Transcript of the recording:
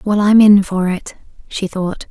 Well, I'm in for it, she thought.